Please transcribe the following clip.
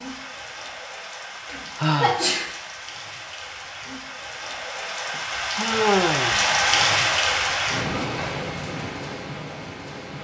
(no speech)